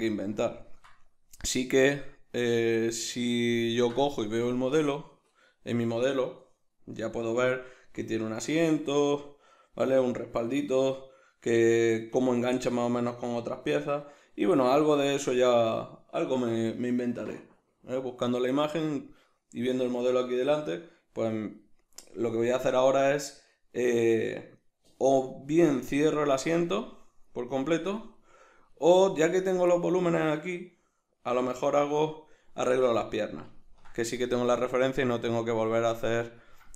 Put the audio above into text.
que inventar. Sí que si yo cojo y veo el modelo, en mi modelo ya puedo ver que tiene un asiento, ¿vale? Un respaldito, que cómo engancha más o menos con otras piezas. Y bueno, algo de eso ya, algo me inventaré. Buscando la imagen y viendo el modelo aquí delante, pues lo que voy a hacer ahora es o bien cierro el asiento por completo, o ya que tengo los volúmenes aquí, a lo mejor arreglo las piernas, que sí que tengo la referencia y no tengo que volver a hacer